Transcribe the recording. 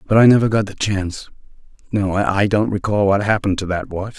But I never got the chance. No, I don't recall what happened to that watch.